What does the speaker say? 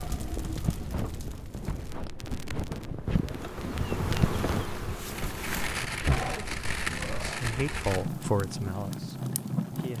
Hateful for its malice. He